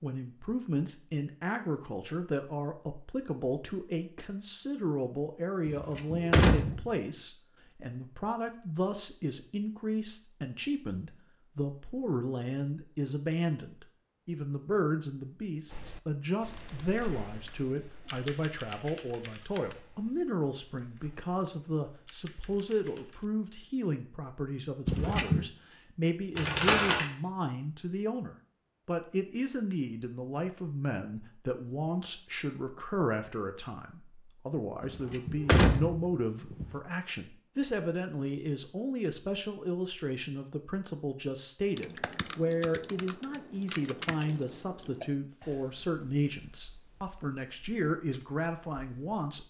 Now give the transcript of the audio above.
when improvements in agriculture that are applicable to a considerable area of land take place, and the product thus is increased and cheapened, the poorer land is abandoned. Even the birds and the beasts adjust their lives to it, either by travel or by toil. A mineral spring, because of the supposed or proved healing properties of its waters, may be as good as a mine to the owner. But it is a need in the life of men that wants should recur after a time. Otherwise, there would be no motive for action. This evidently is only a special illustration of the principle just stated, where it is not easy to find a substitute for certain agents. For next year is gratifying wants